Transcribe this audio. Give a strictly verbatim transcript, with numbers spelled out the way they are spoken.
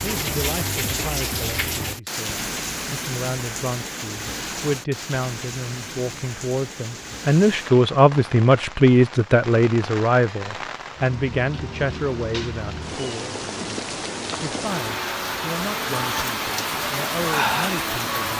He's delightful pirate collectors, he said, looking around at Vronsky, who had dismounted and was walking towards them. Anushka was obviously much pleased at that lady's arrival, and began to chatter away without a pause. Besides, we are not young people, we are old, married people now.